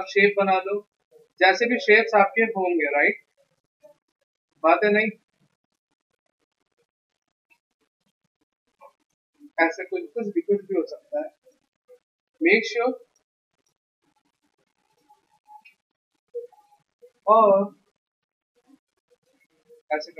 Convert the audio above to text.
Shape बना दो, जैसे भी शेप्स आपके होंगे, राइट, बात है नहीं, ऐसे कुछ भी हो सकता है। मेक श्योर और ऐसे